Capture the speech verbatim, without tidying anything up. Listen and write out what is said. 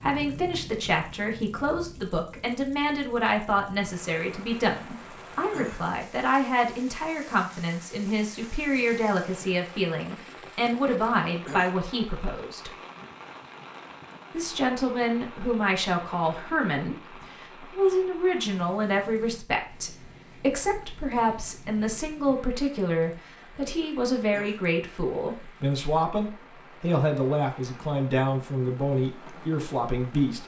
Having finished the chapter, he closed the book and demanded what I thought necessary to be done. I replied that I had entire confidence in his superior delicacy of feeling, and would abide by what he proposed. This gentleman, whom I shall call Hermann, was an original in every respect, except perhaps in the single particular that he was a very great fool. "Been swapping?" Hale had to laugh as he climbed down from the bony, ear-flopping beast